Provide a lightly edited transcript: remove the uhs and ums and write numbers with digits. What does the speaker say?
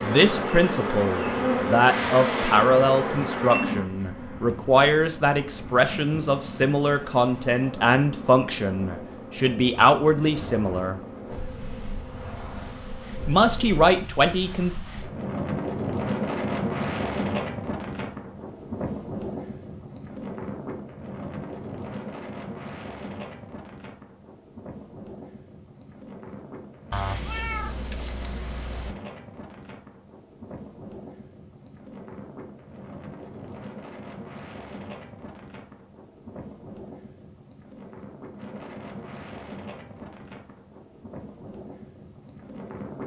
This principle, that of parallel construction, requires that expressions of similar content and function should be outwardly similar. Must he write 20